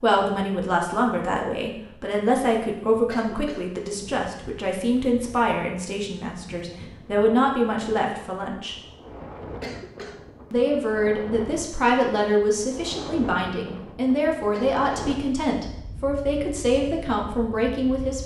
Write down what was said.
Well, the money would last longer that way, but unless I could overcome quickly the distrust which I seemed to inspire in station masters, there would not be much left for lunch. They averred that this private letter was sufficiently binding, and therefore they ought to be content, for if they could save the Count from breaking with his